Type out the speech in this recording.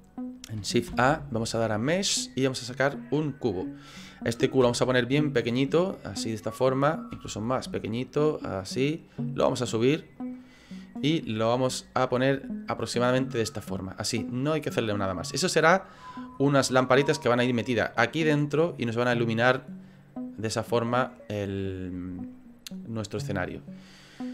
En Shift A vamos a dar a Mesh y vamos a sacar un cubo. Este cubo lo vamos a poner bien pequeñito, así de esta forma, incluso más pequeñito, así. Lo vamos a subir y lo vamos a poner aproximadamente de esta forma, así, no hay que hacerle nada más. Eso será unas lamparitas que van a ir metidas aquí dentro y nos van a iluminar de esa forma nuestro escenario.